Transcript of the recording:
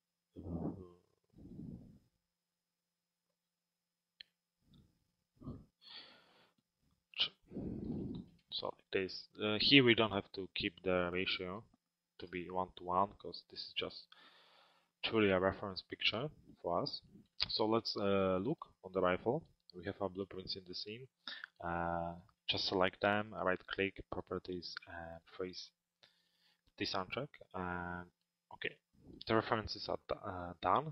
So it is here we don't have to keep the ratio to be 1:1 because this is just truly a reference picture for us. So let's look on the rifle. We have our blueprints in the scene. Just select them, right click, properties, and freeze the soundtrack. And okay, the references are done.